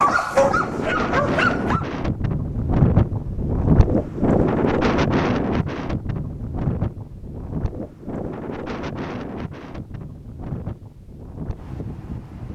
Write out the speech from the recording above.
(no speech)